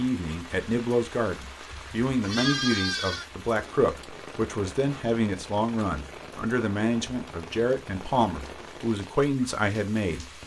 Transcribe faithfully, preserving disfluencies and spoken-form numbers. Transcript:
evening at Niblo's Garden, viewing the many beauties of the Black Crook, which was then having its long run, under the management of Jarrett and Palmer, whose acquaintance I had made